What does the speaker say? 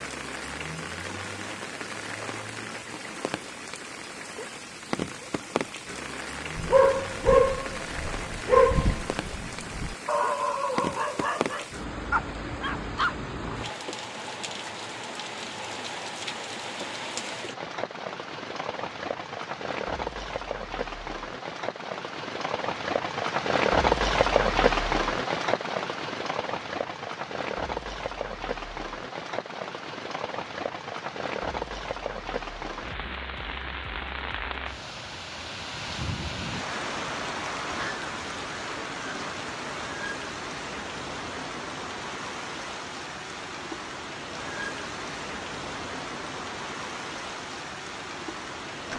(no speech)